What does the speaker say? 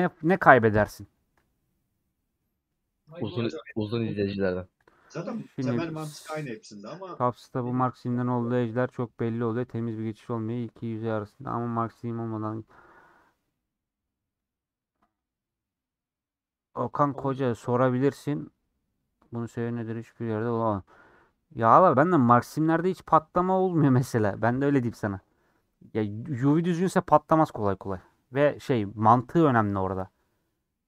Ne kaybedersin? Uzun izleyicilerden. Zaten temel mantık aynı hepsinde ama. Taps'ta bu Maxim'den olduğu ejder çok belli oluyor. Temiz bir geçiş olmuyor. İki yüzey arasında ama Maxim olmadan. Okan Koca sorabilirsin. Bunu söylenir hiçbir yerde olamaz. Ya Allah ben de Maxim'lerde hiç patlama olmuyor mesela. Ben de öyle diyeyim sana. Ya UV düzgünse patlamaz kolay kolay. Ve mantığı önemli orada.